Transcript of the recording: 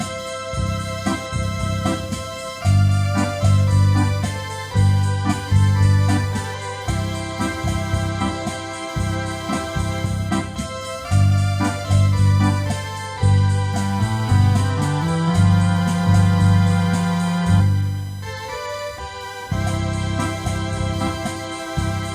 (no speech)